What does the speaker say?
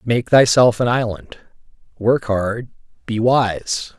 Make thyself an island. Work hard, be wise.